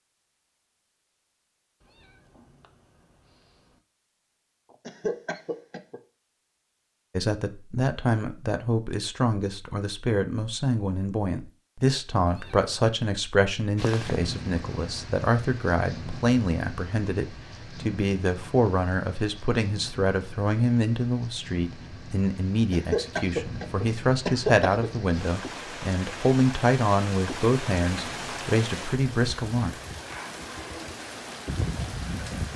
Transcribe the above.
Is at that time that hope is strongest, or the spirit most sanguine and buoyant. This talk brought such an expression into the face of Nicholas that Arthur Gride plainly apprehended it to be the forerunner of his putting his threat of throwing him into the street in immediate execution, for he thrust his head out of the window, and, holding tight on with both hands, raised a pretty brisk alarm.